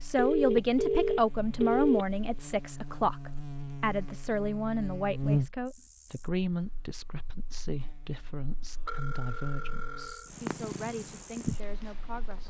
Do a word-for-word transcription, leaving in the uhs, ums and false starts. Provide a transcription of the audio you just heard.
So you'll begin to pick oakum tomorrow morning at six o'clock," added the surly one in the white mm. waistcoat. Agreement, discrepancy, difference, and divergence. He's so ready to think that there is no progress